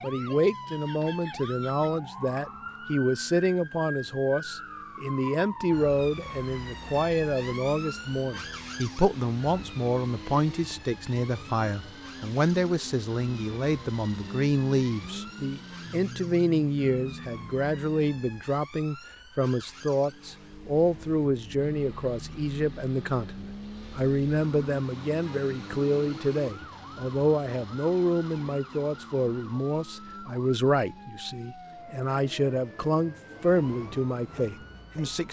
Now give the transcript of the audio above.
but he waked in a moment to the knowledge that he was sitting upon his horse in the empty road and in the quiet of an August morning. He put them once more on the pointed sticks near the fire, and when they were sizzling he laid them on the green leaves. The intervening years had gradually been dropping from his thoughts all through his journey across Egypt and the continent. I remember them again very clearly today. Although I had no room in my thoughts for remorse, I was right, you see, and I should have clung firmly to my faith. In